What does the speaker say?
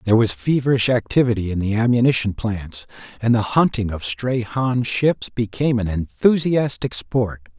There was feverish activity in the ammunition plants, and the hunting of stray Han ships became an enthusiastic sport.